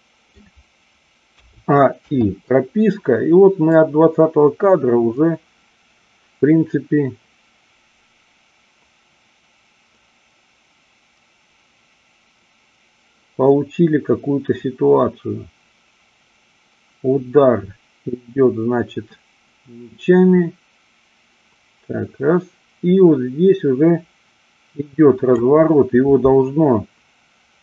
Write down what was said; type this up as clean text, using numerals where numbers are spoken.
И прописка. И вот мы от 20 кадра уже, в принципе, получили какую-то ситуацию. Удар идет, значит, мечами. Так, раз. И вот здесь уже идет разворот. Его должно